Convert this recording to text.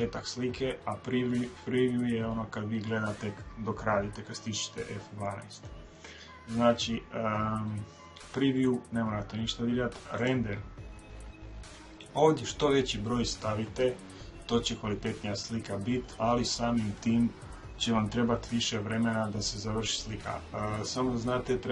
Tak slike, a preview je ono kad vi gledate dok radite, kad stičete F12. Znači, preview ne morate ništa dirati, render. Ovdje što veći broj stavite, to će kvalitetnija slika biti, ali samim tim će vam trebati više vremena da se završi slika. Samo da znate,